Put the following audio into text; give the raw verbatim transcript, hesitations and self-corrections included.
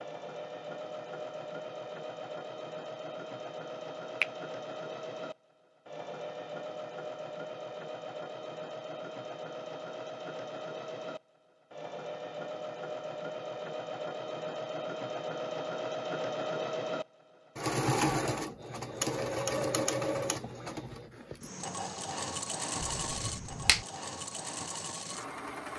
(no speech)